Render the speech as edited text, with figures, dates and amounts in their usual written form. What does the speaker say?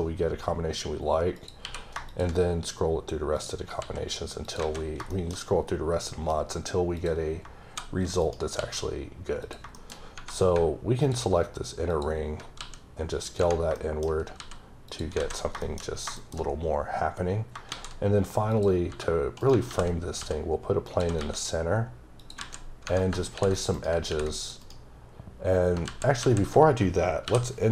we get a combination we like, and then scroll it through the rest of the combinations until we can scroll through the rest of the mods until we get a result that's actually good. So we can select this inner ring and just scale that inward to get something just a little more happening. And then finally, to really frame this thing, we'll put a plane in the center and just place some edges. And actually, before I do that, let's